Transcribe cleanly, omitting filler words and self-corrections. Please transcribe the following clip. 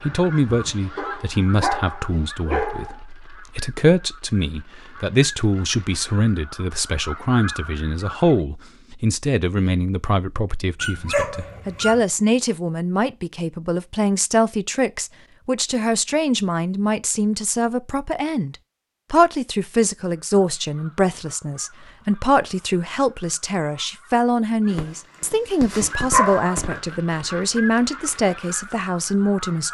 He told me virtually that he must have tools to work with. It occurred to me that this tool should be surrendered to the Special Crimes Division as a whole, instead of remaining the private property of Chief Inspector. A jealous native woman might be capable of playing stealthy tricks, which to her strange mind might seem to serve a proper end. Partly through physical exhaustion and breathlessness, and partly through helpless terror, she fell on her knees, thinking of this possible aspect of the matter as he mounted the staircase of the house in Mortimer Street.